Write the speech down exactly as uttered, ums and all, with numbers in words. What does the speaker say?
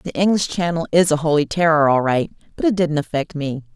The English Channel is a holy terror, all right, but it didn't affect me.